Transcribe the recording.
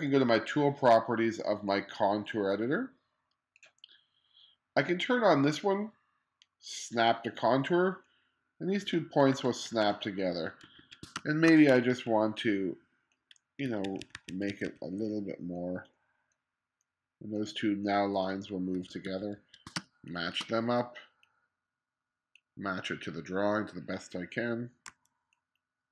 I can go to my tool properties of my contour editor. I can turn on this one, snap to contour, and these 2 points will snap together. And maybe I just want to, make it a little bit more. And those 2 now lines will move together. Match them up. Match it to the drawing to the best I can.